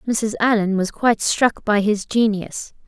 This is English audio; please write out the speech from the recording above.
Mrs. Allen was quite struck by his genius.